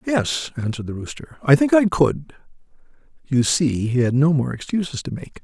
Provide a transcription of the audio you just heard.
"Yes," answered the rooster, "I think I could." You see, he had no more excuses to make.